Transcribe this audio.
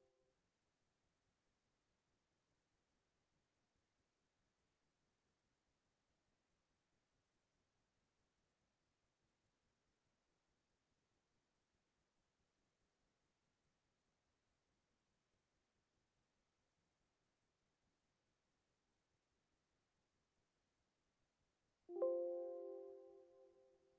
(no speech)